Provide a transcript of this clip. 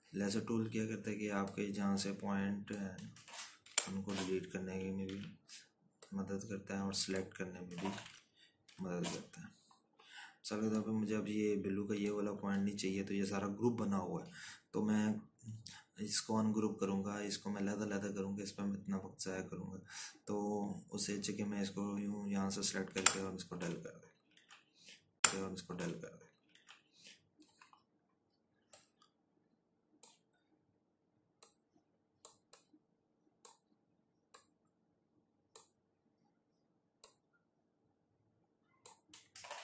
Laser tool क्या करता है कि आपके जहाँ से पॉइंट है उनको डिलीट करने में भी मदद करता है और सिलेक्ट करने में भी मदद करता है। मिसाल के तौर पर मुझे अब ये बिल्लू का ये वाला पॉइंट नहीं चाहिए, तो ये सारा ग्रुप बना हुआ है, तो मैं इसको अनग्रुप करूँगा, इसको मैं लहदा करूँगा, इस पर मैं इतना वक्त ज़ाया करूँगा, तो उससे अच्छे कि मैं इसको यूँ यहाँ से सेलेक्ट करके और इसको डेल कर दें और इसको डेल कर दें।